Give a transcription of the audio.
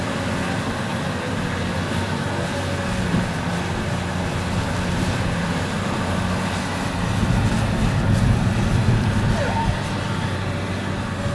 (no speech)